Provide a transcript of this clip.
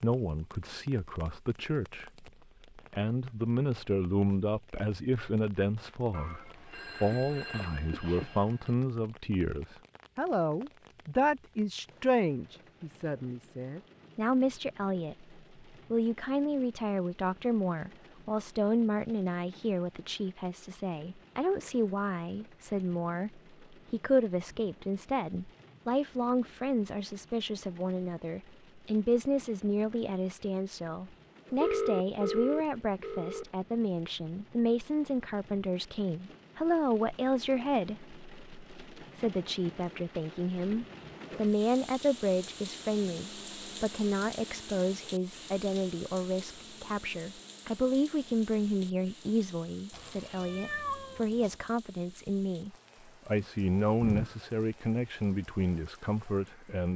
No one could see across the church, and the minister loomed up as if in a dense fog. All eyes were fountains of tears. "Hello, that is strange," he suddenly said. "Now, Mr. Elliot, will you kindly retire with Dr. Moore, while Stone, Martin, and I hear what the chief has to say?" "I don't see why," said Moore, "he could have escaped instead. Lifelong friends are suspicious of one another, and business is nearly at a standstill." Next day, as we were at breakfast at the mansion, the masons and carpenters came. "Hello, what ails your head?" said the chief after thanking him. "The man at the bridge is friendly, but cannot expose his identity or risk capture. I believe we can bring him here easily," said Elliot, "for he has confidence in me." "I see no necessary connection between discomfort and